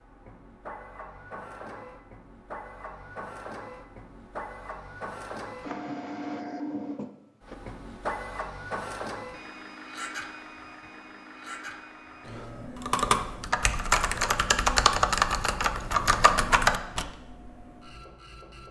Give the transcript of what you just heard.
(no speech)